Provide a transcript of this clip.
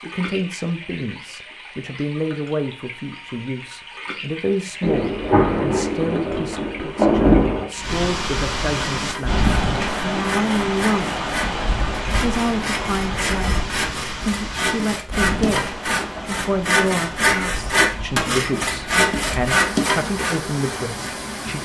It contains some beans, which have been laid away for future use, and a very small and sturdy piece of oxygen stored with 1,000 slabs. No. It was all to find slabs, and she left for a day before the door of the house. She to the goose, and cutting open the book, she